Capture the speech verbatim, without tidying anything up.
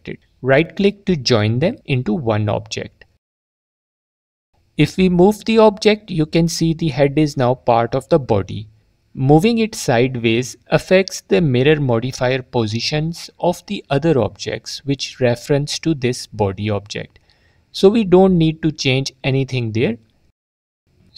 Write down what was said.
Right-click to join them into one object. If we move the object, you can see the head is now part of the body. Moving it sideways affects the mirror modifier positions of the other objects which reference to this body object. So we don't need to change anything there.